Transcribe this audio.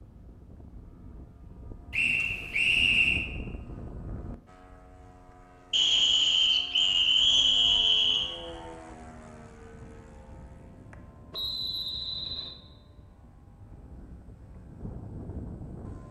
(no speech)